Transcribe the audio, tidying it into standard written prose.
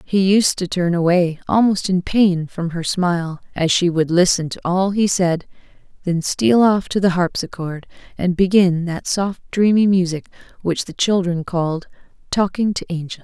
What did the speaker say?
He used to turn away, almost in pain, from her smile, as she would listen to all he said, then steal off to the harpsichord and begin that soft, dreamy music which the children called "talking to angels."